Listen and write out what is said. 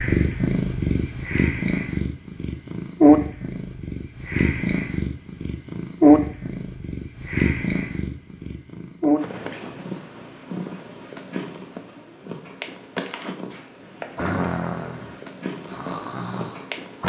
(no speech)